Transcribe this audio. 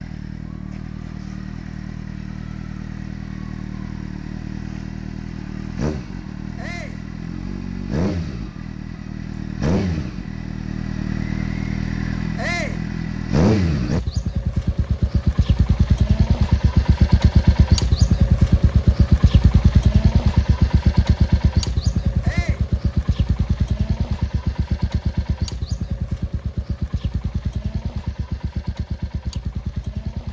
(no speech)